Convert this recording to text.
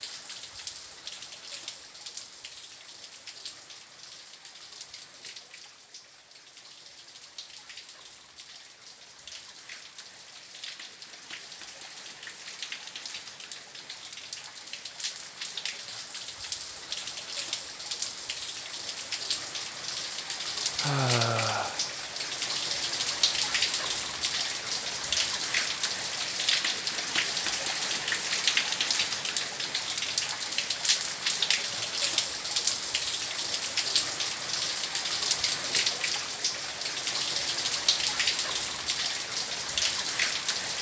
(no speech)